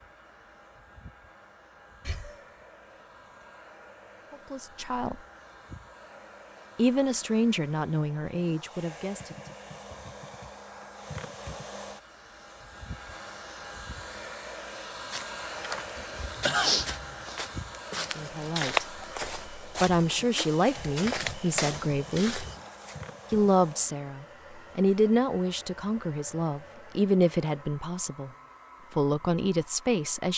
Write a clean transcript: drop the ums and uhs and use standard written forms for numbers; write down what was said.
Helpless child. Even a stranger not knowing her age would have guessed it. Being polite. But I'm sure she liked me, he said gravely. He loved Sarah, and he did not wish to conquer his love, even if it had been possible. Full look on Edith's face as